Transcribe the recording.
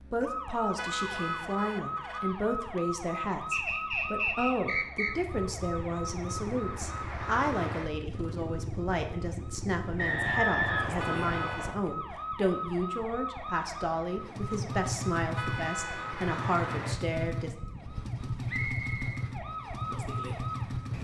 Both paused as she came flying, and both raised their hats. But oh, the difference there was in the salutes. I like a lady who is always polite and doesn't snap a man's head off if he has a mind of his own. Don't you, George? Asked Dolly, with his best smile for best, and a Harvard stare